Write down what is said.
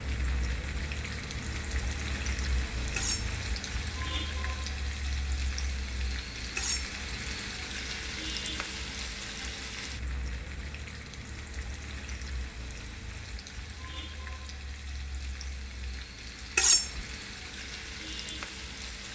(no speech)